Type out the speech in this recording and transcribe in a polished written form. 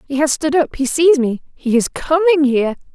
He has stood up. He sees me. He is coming here.